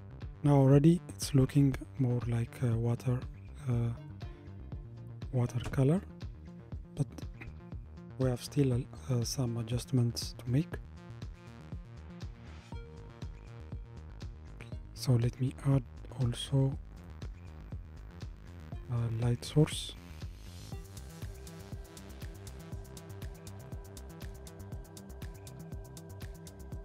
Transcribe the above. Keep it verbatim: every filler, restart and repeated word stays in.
Now already it's looking more like uh, water uh, watercolor, but we have still uh, some adjustments to make. So let me add also a light source.